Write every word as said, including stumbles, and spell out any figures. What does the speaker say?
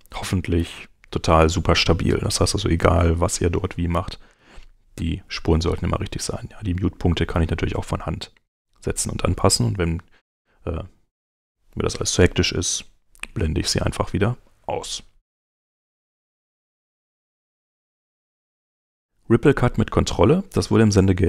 hoffentlich total super stabil. Das heißt also, egal was ihr dort wie macht, die Spuren sollten immer richtig sein. Ja, die Mute-Punkte kann ich natürlich auch von Hand setzen und anpassen. Und wenn äh, mir das alles zu hektisch ist, blende ich sie einfach wieder aus. Ripple Cut mit Kontrolle, das wurde im Sendegate